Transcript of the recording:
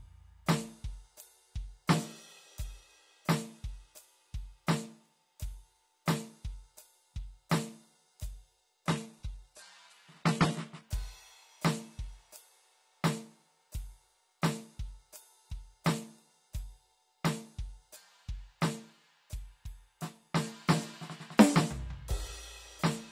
(no speech)